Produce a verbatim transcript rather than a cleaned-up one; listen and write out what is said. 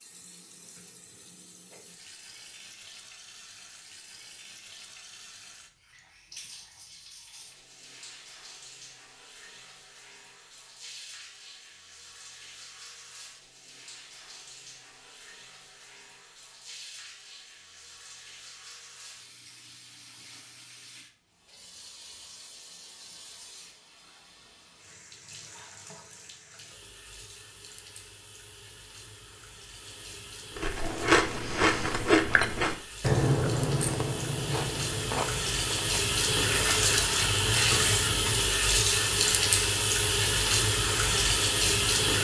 (no speech)